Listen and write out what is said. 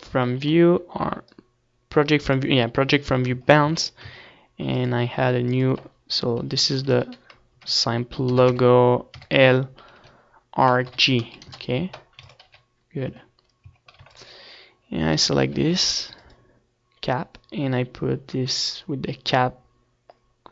from view or project from view, project from view bounce, and I had a new, so this is the sample logo LRG. Okay, good. And I select this cap and I put this with the cap